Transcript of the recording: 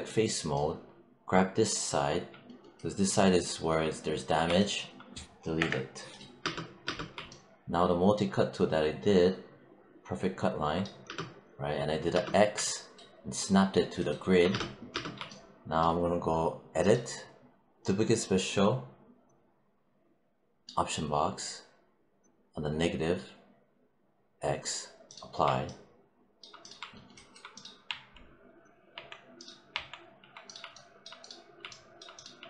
face mode, grab this side, because this side is where there's damage, delete it. Now the multi-cut tool that I did, perfect cut line, right, and I did an X and snapped it to the grid. Now I'm going to go edit, duplicate special, option box, on the negative, X, apply.